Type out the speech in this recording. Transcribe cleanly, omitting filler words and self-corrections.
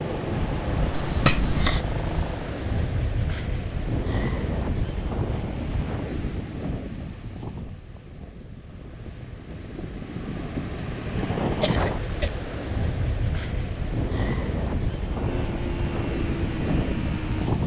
(no speech)